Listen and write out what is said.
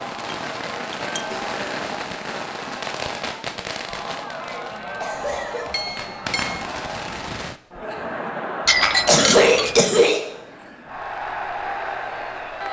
(no speech)